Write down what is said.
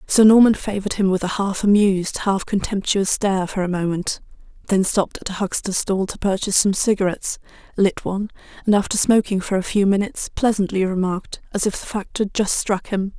Sir Norman favoured him with a half-amused, half-contemptuous stare for a moment, then stopped at a huckster's stall to purchase some cigarettes, lit one, and after smoking for a few minutes, pleasantly remarked, as if the fact had just struck him,